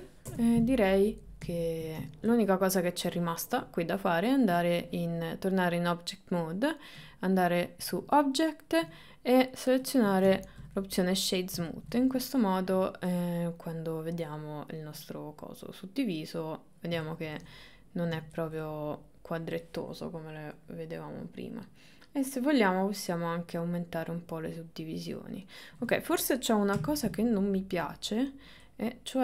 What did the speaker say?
Direi che l'unica cosa che c'è rimasta qui da fare è tornare in Object Mode, andare su Object e selezionare l'opzione Shade Smooth. In questo modo quando vediamo il nostro coso suddiviso vediamo che non è proprio quadrettoso come lo vedevamo prima. E se vogliamo possiamo anche aumentare un po' le suddivisioni. Ok, forse c'è una cosa che non mi piace, e cioè